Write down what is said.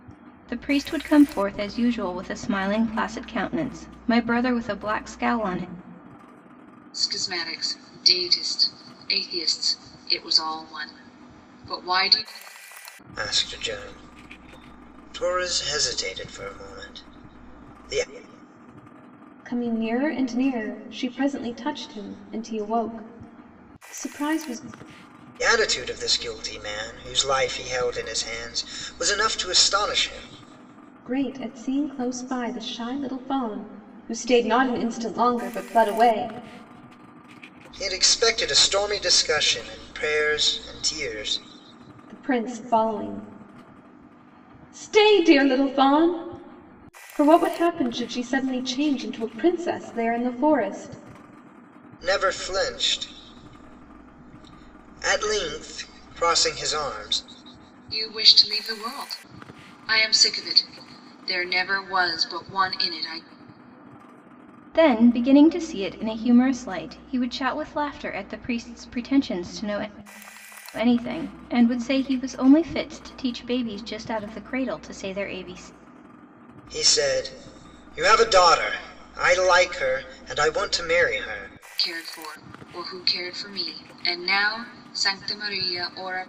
The priest would come forth as usual with a smiling, placid countenance, my brother with a black scowl on him. Schismatics, deists, atheists, it was all one. But why do you... Master John. Torres hesitated for a moment. Coming nearer and nearer, she presently touched him, and he awoke. Surprise was... The attitude of this guilty man, whose life he held in his hands, was enough to astonish him. Great at seeing close by the shy little fawn, who stayed not an instant longer, but fled away. He had expected a stormy discussion, and prayers and tears. The prince following. Stay, dear little fawn! For what would happen should she suddenly change into a princess there in the forest? Never flinched. At length, crossing his arms. You wish to leave the world. I am sick of it. There never was but one in it. Then, beginning to see it in a humorous light, he would shout with laughter at the priest's pretensions to know anything, and would say he was only fit to teach babies just out of the cradle to say their ABC. He said, "You have a daughter. I like her, and I want to marry her." Cared for, or who cared for me, and now, Sancta Maria, ora...